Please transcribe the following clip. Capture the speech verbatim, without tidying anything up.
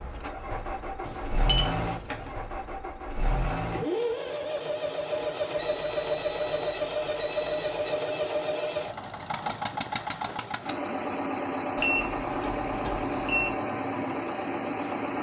(no speech)